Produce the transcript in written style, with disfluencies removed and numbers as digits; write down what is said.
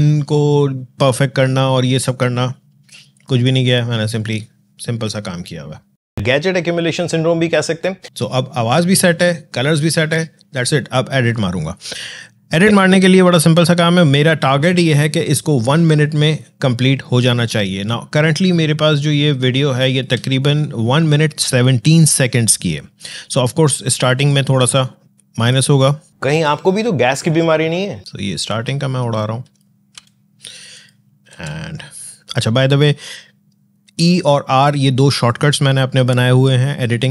को परफेक्ट करना और ये सब करना, कुछ भी नहीं किया, मैंने सिंपल सा काम किया हुआ। गैजेट एक्यूमुलेशन सिंड्रोम भी कह सकते हैं। सो अब आवाज़ भी सेट है, कलर्स भी सेट है, दैट्स इट। अब एडिट मारूंगा। एडिट मारने के लिए बड़ा सिंपल सा काम है। मेरा टारगेट ये है कि इसको 1 मिनट में कंप्लीट हो जाना चाहिए ना। करंटली मेरे पास जो ये वीडियो है ये तकरीबन 1 मिनट 17 सेकेंड्स की है। सो ऑफ कोर्स स्टार्टिंग में थोड़ा सा माइनस होगा। कहीं आपको भी तो गैस की बीमारी नहीं है? तो ये स्टार्टिंग का मैं उड़ा रहा हूँ। एंड अच्छा, बाय द वे, E और R ये 2 शॉर्टकट्स मैंने अपने बनाए हुए हैं एडिटिंग